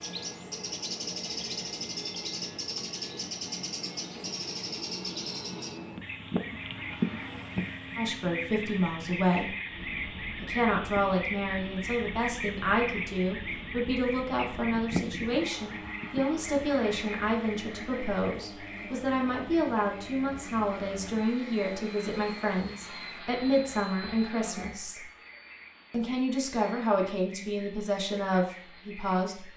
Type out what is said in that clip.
Ashburn, 50 miles away. I cannot draw like Mary, and so the best thing I could do would be to look out for another situation. The only stipulation I ventured to propose was that I might be allowed 2 months' holidays during the year to visit my friends, at Midsummer and Christmas. "And can you discover how it came to be in the possession of—" he paused.